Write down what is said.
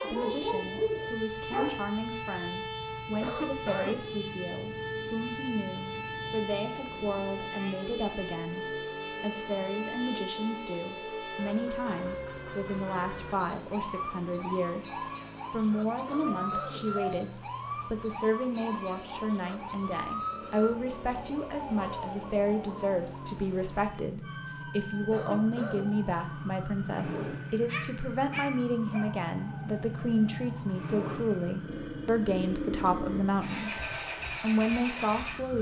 The magician, who was King Charming's friend, went to the fairy Fusio, whom he knew, for they had quarreled and made it up again, as fairies and magicians do, many times within the last 500 or 600 years. For more than a month she waited, but the serving maid watched her night and day. "I will respect you as much as a fairy deserves to be respected, if you will only give me back my princess. It is to prevent my meeting him again that the queen treats me so cruelly." They never gained the top of the mountain, and when they saw Florina